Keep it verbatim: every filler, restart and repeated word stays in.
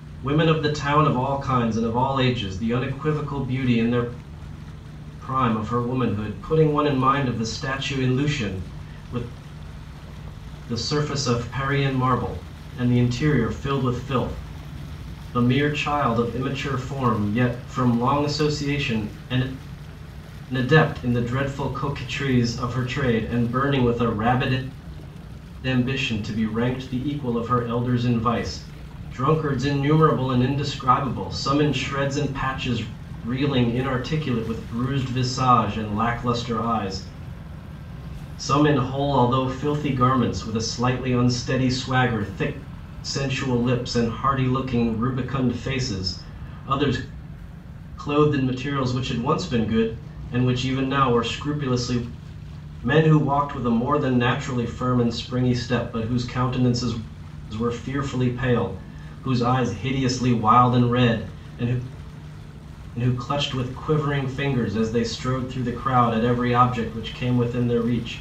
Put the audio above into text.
Women of the town of all kinds and of all ages, the unequivocal beauty in their prime of her womanhood, putting one in mind of the statue in Lucian, with the surface of Parian marble, and the interior filled with filth. The mere child of immature form, yet from long association, and an adept in the dreadful coquetries of her trade, and burning with a rabid ambition to be ranked the equal of her elders in vice. Drunkards innumerable and indescribable, some in shreds and patches, reeling inarticulate with bruised visage and lackluster eyes. Some in whole, although filthy garments, with a slightly unsteady swagger, thick, sensual lips, and hardy-looking, rubicund faces. Others clothed in materials which had once been good, and which even now were scrupulously men who walked with a more than naturally firm and springy step, but whose countenances were fearfully pale, whose eyes hideously wild and red, and who, and who clutched with quivering fingers as they strode through the crowd at every object which came within their reach.